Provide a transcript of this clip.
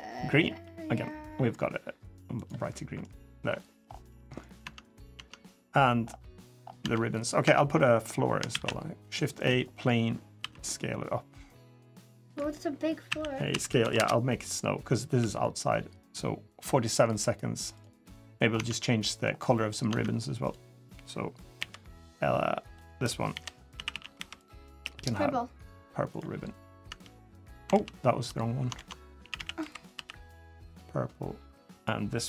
green again. We've got a brighter green there. And the ribbons. Okay, I'll put a floor as well. Shift A, plane, scale it up. What's a big floor? A scale, yeah, I'll make it snow because this is outside. So 47 seconds. Maybe we'll just change the color of some ribbons as well. So this one can have purple ribbon. Oh, that was the wrong one. Purple. And this